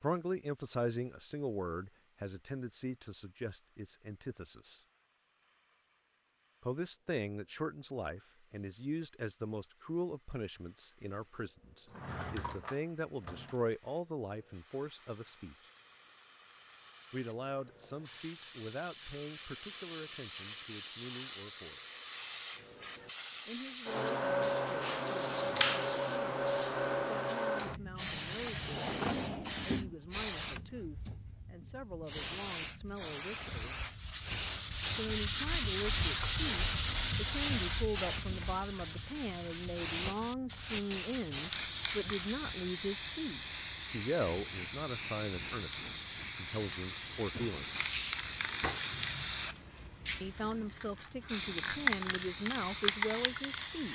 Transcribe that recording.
Prolongly emphasizing a single word has a tendency to suggest its antithesis. This thing that shortens life and is used as the most cruel of punishments in our prisons is the thing that will destroy all the life and force of a speech. Read aloud some speech without paying particular attention to its meaning or force. In his Anyone's mouth and nose were open, and he was minus a tooth, and several of his lungs smell of whiskers. So when he tried to lift his teeth, the candy pulled up from the bottom of the pan and made long, stringy ends, but did not leave his teeth. To yell is not a sign of earnestness, intelligence, or feeling. He found himself sticking to the pan with his mouth as well as his teeth.